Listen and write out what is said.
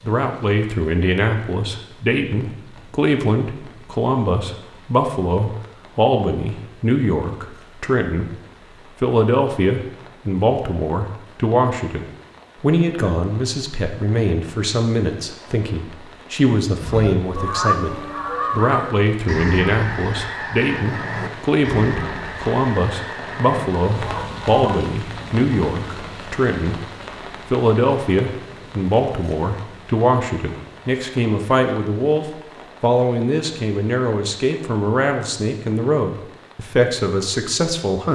The route lay through Indianapolis, Dayton, Cleveland, Columbus, Buffalo, Albany, New York, Trenton, Philadelphia, and Baltimore to Washington. When he had gone, Mrs. Pett remained for some minutes, thinking. She was aflame with excitement. The route lay through Indianapolis, Dayton, Cleveland, Columbus, Buffalo, Albany, New York, Trenton, Philadelphia, and Baltimore to Washington. Next came a fight with a wolf. Following this came a narrow escape from a rattlesnake in the road. Effects of a successful hunt.